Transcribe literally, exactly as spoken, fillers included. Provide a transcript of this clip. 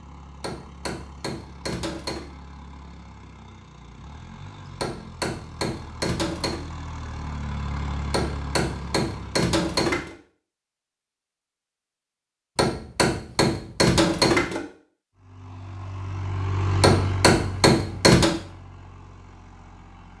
(no speech)